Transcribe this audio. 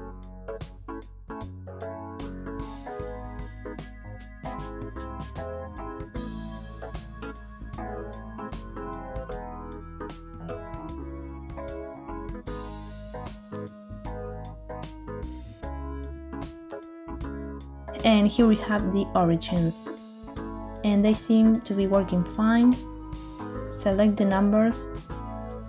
And here we have the origins, and they seem to be working fine. Select the numbers